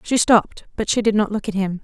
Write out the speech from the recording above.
She stopped, but she did not look at him.